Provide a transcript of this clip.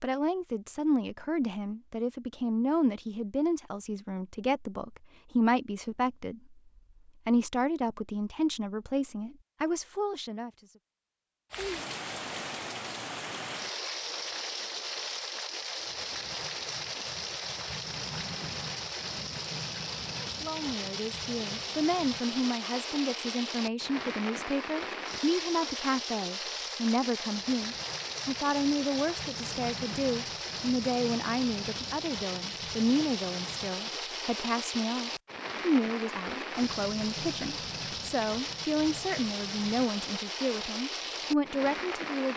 But at length it suddenly occurred to him that if it became known that he had been into Elsie's room to get the book, he might be suspected, and he started up with the intention of replacing it. I was foolish enough to lonelier it is here. The men from whom my husband gets his information for the newspaper meet him at the cafe and never come here. I thought I knew the worst that despair could do, in the day when I knew that the other villain, the meaner villain still, had cast me off. Emile was out and Chloe in the kitchen, so, feeling certain there would be no one to interfere with him, he went directly to the